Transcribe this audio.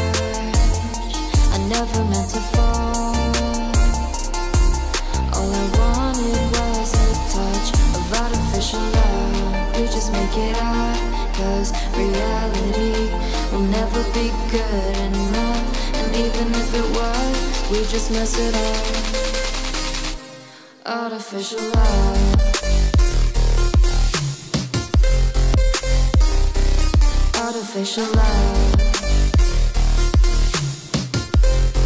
I never meant to fall. All I wanted was a touch of artificial love. We just make it up, 'cause reality will never be good enough. And even if it was, we just mess it up. Artificial love. Artificial love.